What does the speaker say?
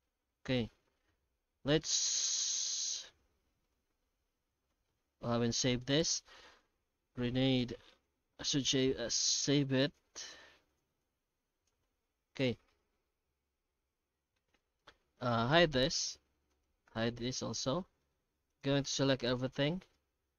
Okay, let's I haven't saved this grenade. I should save it. Okay, hide this also. Going to select everything,